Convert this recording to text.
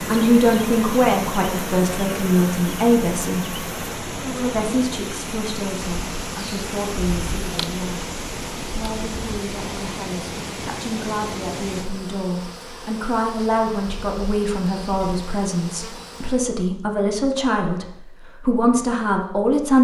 and who don't think we're quite the first-rate community, eh, Bessie? Oh, Bessie's cheeks flushed a little as she thought in the evening now. Mary hurried out of the house, catching gladly at the open door, and crying aloud when she got away from her father's presence. Simplicity of a little child who wants to have all its